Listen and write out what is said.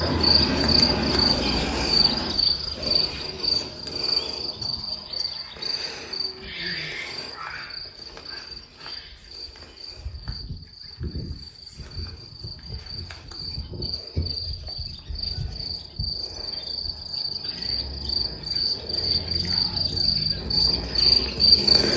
(no speech)